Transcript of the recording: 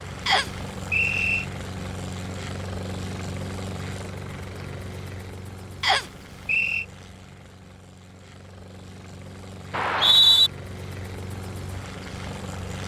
(no speech)